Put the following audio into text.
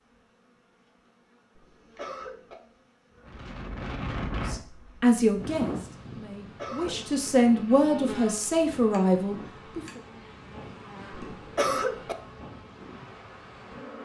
as your guest may wish to send word of her safe arrival before